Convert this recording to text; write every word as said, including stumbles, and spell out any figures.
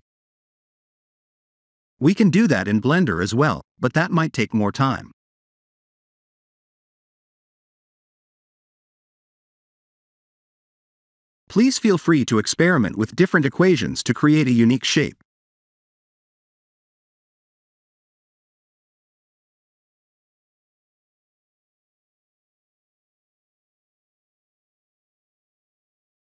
We can do that in Blender as well, but that might take more time. Please feel free to experiment with different equations to create a unique shape.